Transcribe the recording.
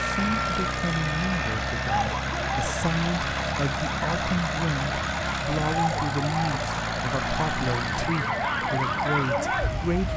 seemed to become mingled with them, a sound like the autumn wind blowing through the leaves of a poplar tree, or the great